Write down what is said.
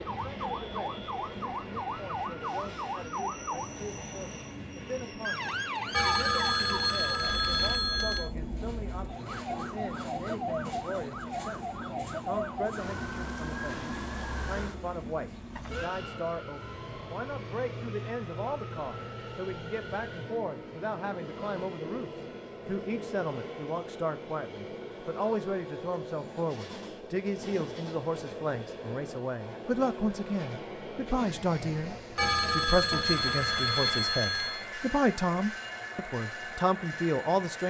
Tom spread the handkerchief on the fence. Tiny spot of white. The guide star opened. Why not break through the ends of all the cars so we can get back and forth without having to climb over the roofs? Through each settlement he walked Star quietly, but always ready to throw himself forward, dig his heels into the horse's flanks, and race away. Good luck once again. Goodbye, Star dear. She pressed her cheek against the horse's head. Goodbye, Tom. Tom can feel all the strength